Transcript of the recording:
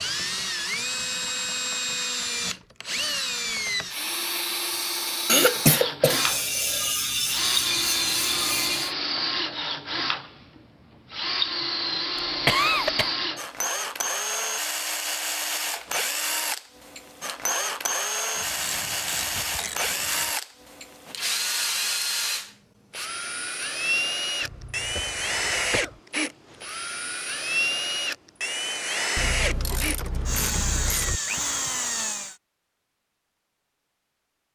(no speech)